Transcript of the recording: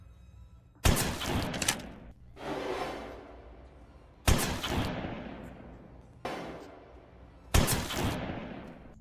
(no speech)